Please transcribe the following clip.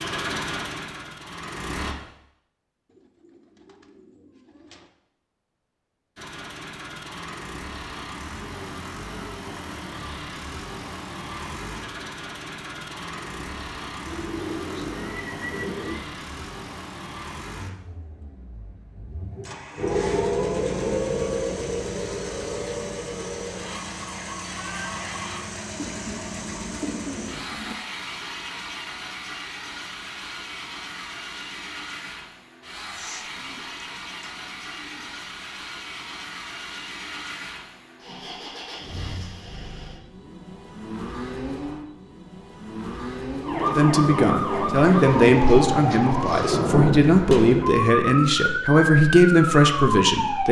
Them to be gone, telling them they imposed on him with lies, for he did not believe they had any ship. However, he gave them fresh provision.